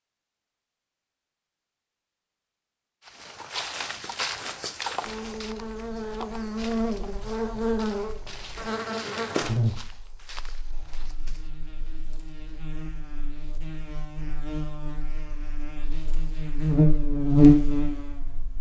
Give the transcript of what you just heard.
(no speech)